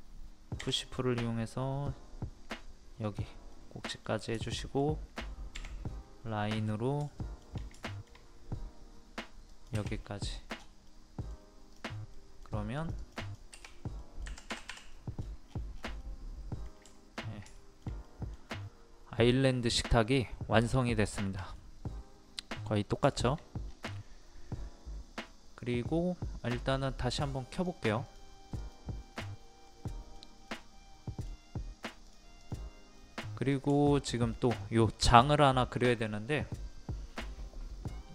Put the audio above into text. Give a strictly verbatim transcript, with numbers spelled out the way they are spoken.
푸시풀을 이용해서 여기 꼭지까지 해주시고 라인으로 여기까지. 그러면 네, 아일랜드 식탁이 완성이 됐습니다. 거의 똑같죠? 그리고 일단은 다시 한번 켜볼게요. 그리고 지금 또 요 장을 하나 그려야 되는데